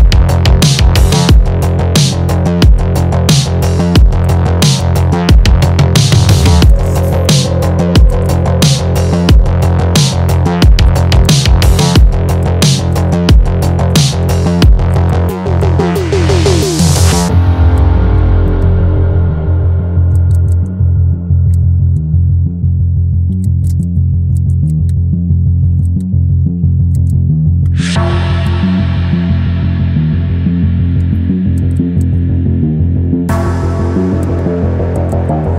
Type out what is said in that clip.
(no speech)